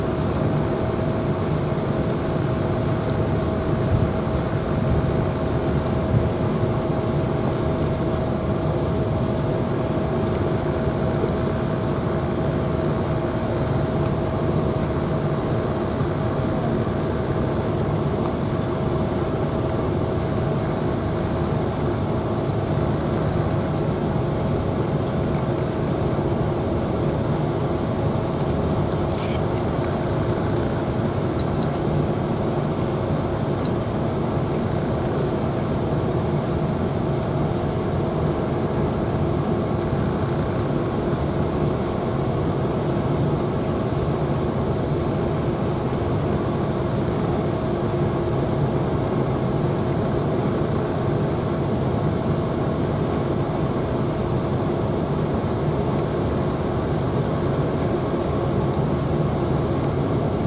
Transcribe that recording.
(no speech)